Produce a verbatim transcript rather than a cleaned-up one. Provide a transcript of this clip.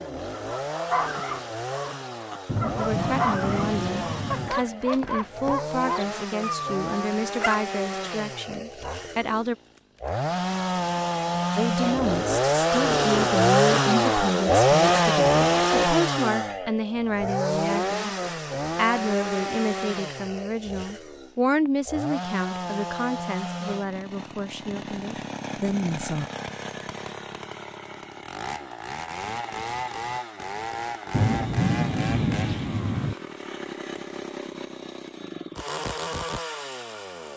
Our threatened in London has been in full progress against you under Mister Bygrave's direction. At Alder they denounced state views and new independent states together. The postmark and the handwriting on the address, admirably imitated from the original, warned Missus Lecount of the contents of the letter before she opened it. Then we saw